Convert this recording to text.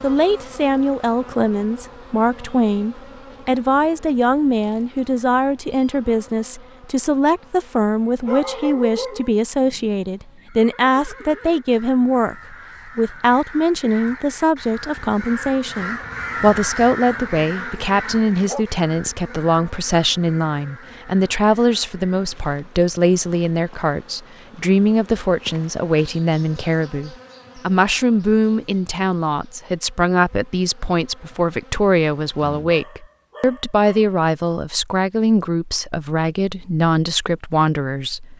The late Samuel L. Clemens, Mark Twain, advised a young man who desired to enter business to select the firm with which he wished to be associated, then ask that they give him work, without mentioning the subject of compensation. While the scout led the way, the captain and his lieutenants kept the long procession in line, and the travelers for the most part dozed lazily in their carts, dreaming of the fortunes awaiting them in Caribou. A mushroom boom in town lots had sprung up at these points before Victoria was well awake, disturbed by the arrival of scraggling groups of ragged, nondescript wanderers,